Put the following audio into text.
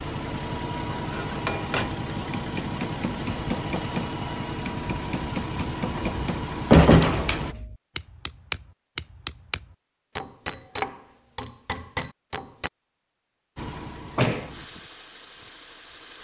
(no speech)